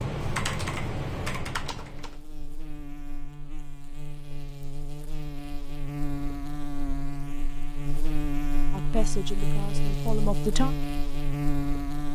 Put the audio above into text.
Passage in the past and column of the time.